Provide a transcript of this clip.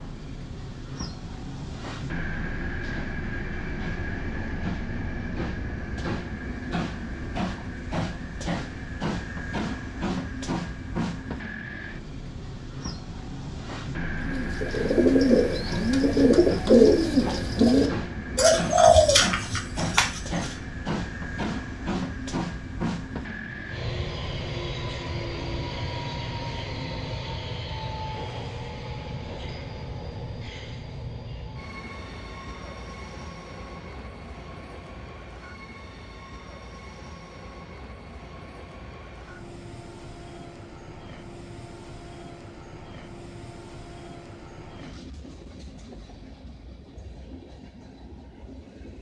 (no speech)